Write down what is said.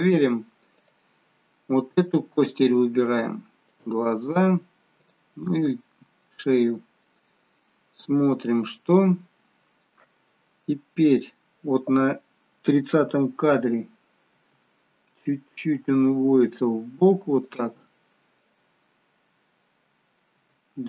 Проверим. Вот эту кость теперь выбираем. Глаза. Ну и шею. Смотрим, что. Теперь вот на 30-м кадре чуть-чуть он уводится в бок вот так.